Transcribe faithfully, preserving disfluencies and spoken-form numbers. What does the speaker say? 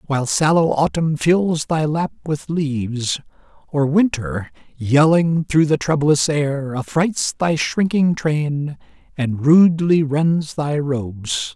while sallow autumn fills thy lap with leaves, or winter, yelling through the troublous air, affrights thy shrinking train, and rudely rends thy robes.